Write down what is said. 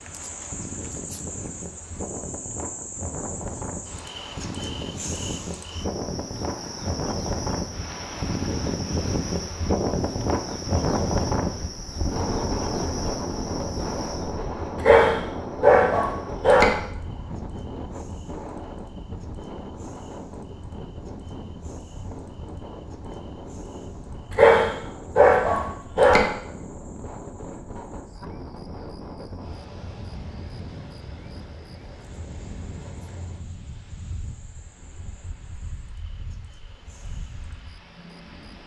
(no speech)